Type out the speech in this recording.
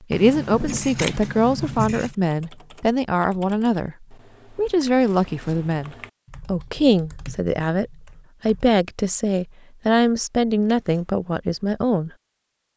It is an open secret that girls are fonder of men than they are of one another, which is very lucky for the men." "O King," said the Abbot, "I beg to say that I am spending nothing but what is my own."